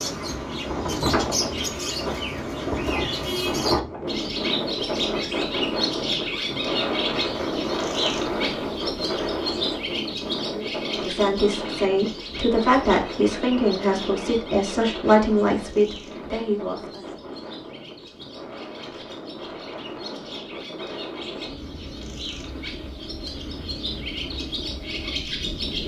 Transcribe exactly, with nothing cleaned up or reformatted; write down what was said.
Scientists say to the fact that his thinking has proceeded at such lightning-like speed that he was.